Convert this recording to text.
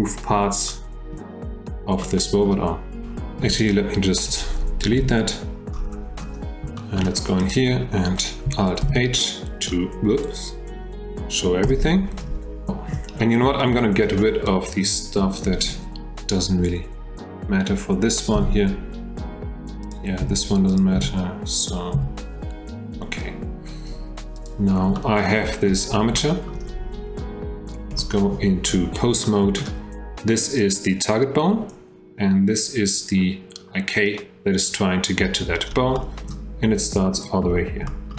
parts of this robot are. Actually, let me just delete that. And let's go in here and Alt-H to show everything. And you know what? I'm gonna get rid of the stuff that doesn't really matter for this one here. Yeah, this one doesn't matter. So, okay. Now I have this armature. Let's go into pose mode. This is the target bone, and this is the IK that is trying to get to that bone, and it starts all the way here.